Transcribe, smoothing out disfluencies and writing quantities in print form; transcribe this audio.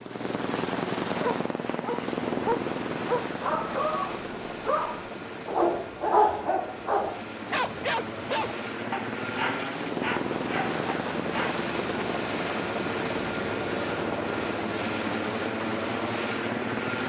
(no speech)